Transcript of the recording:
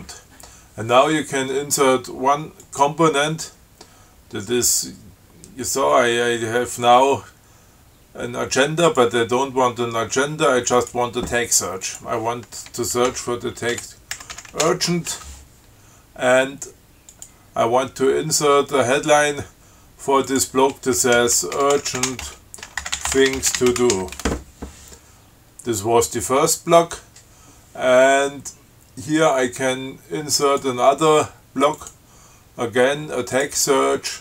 And now you can insert one component. That is, you saw I have now an agenda, but I don't want an agenda, I just want a tag search. I want to search for the tag urgent, and I want to insert a headline for this blog that says urgent things to do. This was the first block, and here I can insert another block, again a tag search